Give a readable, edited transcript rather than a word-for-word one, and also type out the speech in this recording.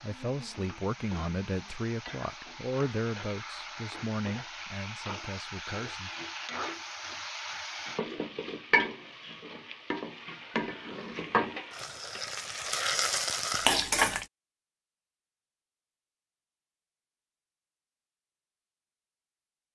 I fell asleep working on it at 3 o'clock, or thereabouts, this morning, and some tests with Carson.